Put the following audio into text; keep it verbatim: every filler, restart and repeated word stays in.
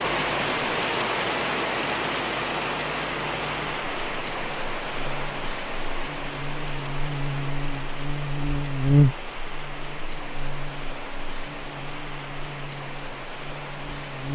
(no speech)